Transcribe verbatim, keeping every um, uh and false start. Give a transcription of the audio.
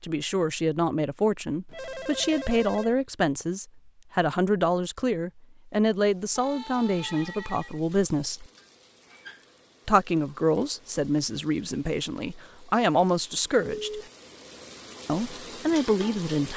To be sure, she had not made a fortune, but she had paid all their expenses, had a hundred dollars clear, and had laid the solid foundations of a profitable business. "Talking of girls," said Missus Reeves impatiently, "I am almost discouraged. And I believe that in